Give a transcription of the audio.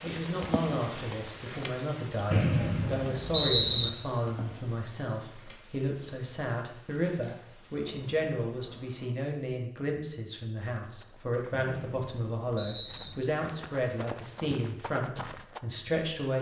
It was not long after this before my mother died, but I was sorrier for my father than for myself. He looked so sad. The river, which in general was to be seen only in glimpses from the house, for it ran at the bottom of a hollow, was outspread like a sea in front, and stretched away